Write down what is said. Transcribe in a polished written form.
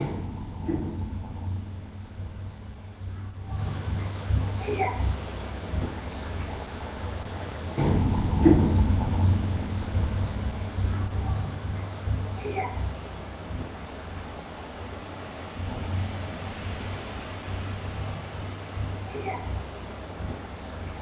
(no speech)